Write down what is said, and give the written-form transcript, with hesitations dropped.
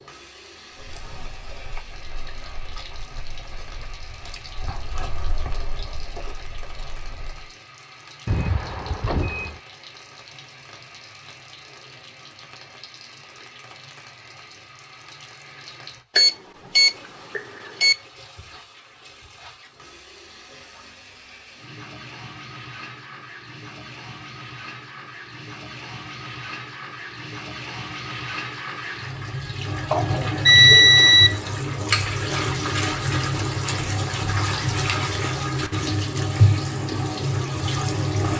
(no speech)